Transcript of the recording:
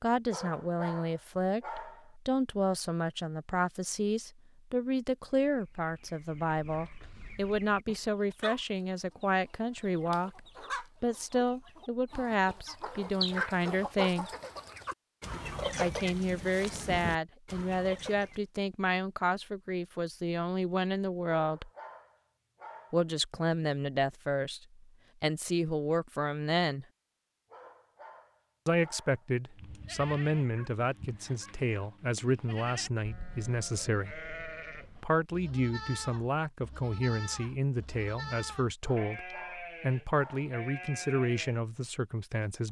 God does not willingly afflict. Don't dwell so much on the prophecies, but read the clearer parts of the Bible. It would not be so refreshing as a quiet country walk, but still, it would perhaps be doing a kinder thing. I came here very sad, and rather too apt to think my own cause for grief was the only one in the world. We'll just clem them to death first, and see who'll work for 'em then. As I expected, some amendment of Atkinson's tale, as written last night, is necessary. Partly due to some lack of coherency in the tale as first told, and partly a reconsideration of the circumstances